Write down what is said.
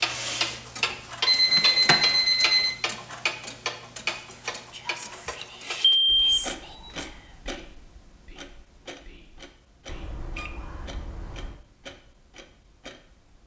Just finished listening.